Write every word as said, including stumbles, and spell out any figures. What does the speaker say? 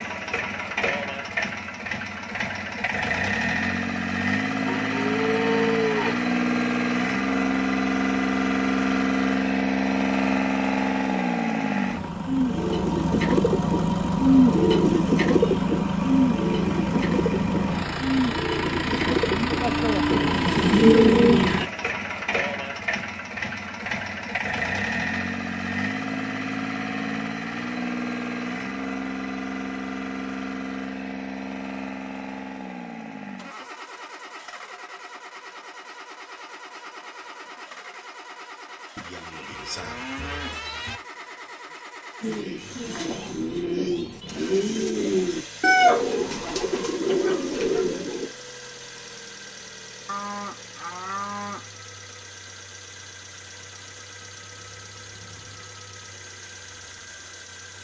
yang lebih besar.